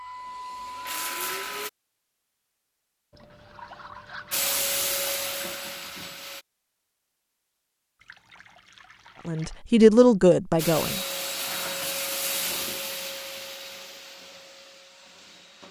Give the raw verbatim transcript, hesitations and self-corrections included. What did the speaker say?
He did little good by going.